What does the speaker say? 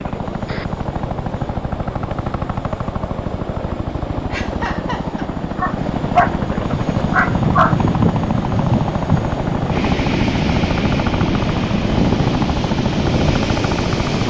(no speech)